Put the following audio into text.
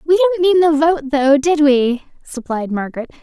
We didn't mean the vote, though, did we? Supplied Margaret.